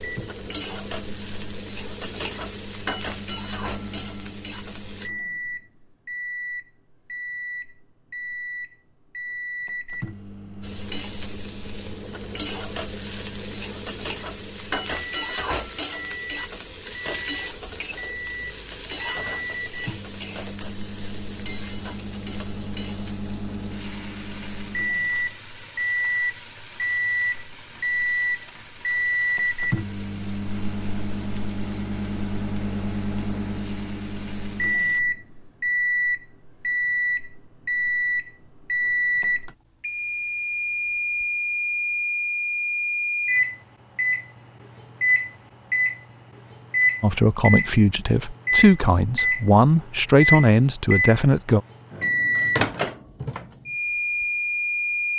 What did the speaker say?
After a comic fugitive. Two kinds. One, straight on end to a definite goal.